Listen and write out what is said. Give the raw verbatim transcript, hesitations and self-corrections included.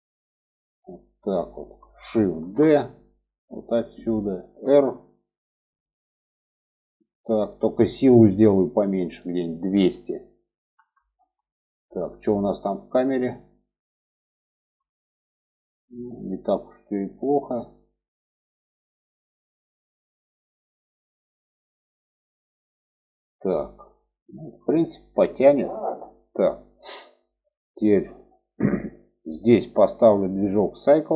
Вот так вот. Shift-D. Вот отсюда. R. Так, только силу сделаю поменьше, где-нибудь двести. Так, что у нас там в камере? Не так уж и плохо. Так, ну, в принципе, потянет. Так, теперь здесь поставлю движок Cycle.